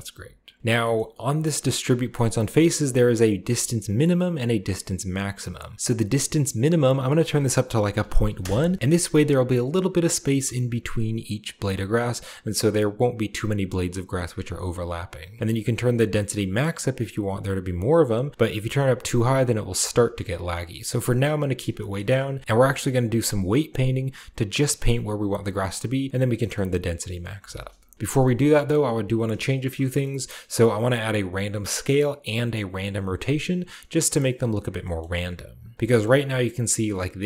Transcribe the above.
That's great. Now, on this distribute points on faces, there is a distance minimum and a distance maximum. So the distance minimum, I'm going to turn this up to like a 0.1, and this way there will be a little bit of space in between each blade of grass, and so there won't be too many blades of grass which are overlapping. And then you can turn the density max up if you want there to be more of them, but if you turn it up too high, then it will start to get laggy. So for now, I'm going to keep it way down, and we're actually going to do some weight painting to just paint where we want the grass to be, and then we can turn the density max up. Before we do that though, I do want to change a few things. So I want to add a random scale and a random rotation just to make them look a bit more random. Because right now you can see like